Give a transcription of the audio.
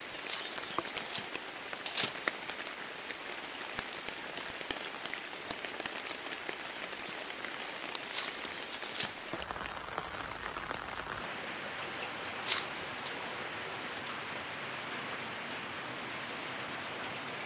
(no speech)